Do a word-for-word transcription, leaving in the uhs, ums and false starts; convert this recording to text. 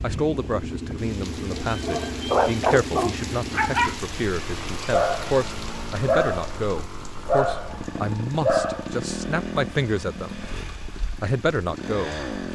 I stole the brushes to clean them from the passage, being careful he should not detect it for fear of his contempt. Of course, I had better not go. Of course, I must just snap my fingers at them. I had better not go.